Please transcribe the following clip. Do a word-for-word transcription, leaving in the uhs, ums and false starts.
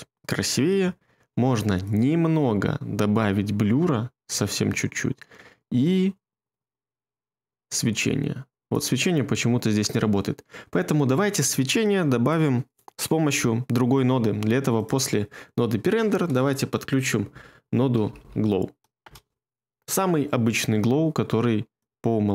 красивее. Можно немного добавить блюра, совсем чуть-чуть, и свечение. Вот свечение почему-то здесь не работает. Поэтому давайте свечение добавим с помощью другой ноды. Для этого после ноды PRender давайте подключим ноду Glow. Самый обычный Glow, который по умолчанию